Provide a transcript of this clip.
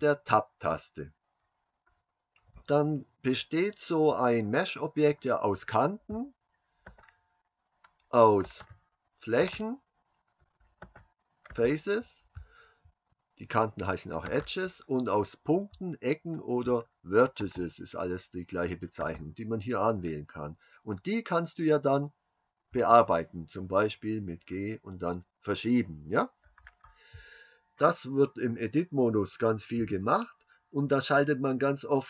der Tab-Taste. Dann besteht so ein Mesh-Objekt ja aus Kanten, aus Flächen, Faces, die Kanten heißen auch Edges, und aus Punkten, Ecken oder Vertices, ist alles die gleiche Bezeichnung, die man hier anwählen kann. Und die kannst du ja dann bearbeiten, zum Beispiel mit G und dann verschieben. Ja? Das wird im Edit-Modus ganz viel gemacht und da schaltet man ganz oft